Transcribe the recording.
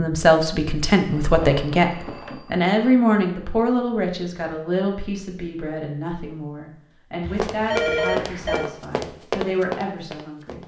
themselves to be content with what they can get. And every morning, the poor little wretches got a little piece of bee bread and nothing more. And with that, they had to be satisfied, for they were ever so hungry.